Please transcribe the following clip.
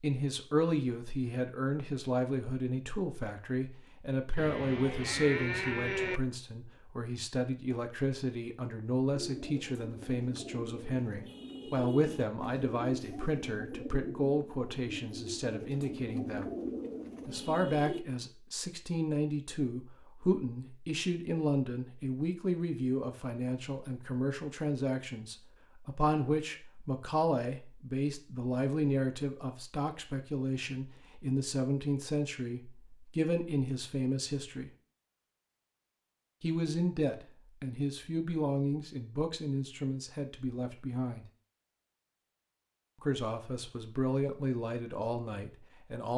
In his early youth, he had earned his livelihood in a tool factory, and apparently with his savings he went to Princeton, where he studied electricity under no less a teacher than the famous Joseph Henry. While with them, I devised a printer to print gold quotations instead of indicating them. As far back as 1692, Houghton issued in London a weekly review of financial and commercial transactions, upon which Macaulay based the lively narrative of stock speculation in the 17th century, given in his famous history. He was in debt, and his few belongings in books and instruments had to be left behind. Hooker's office was brilliantly lighted all night, and all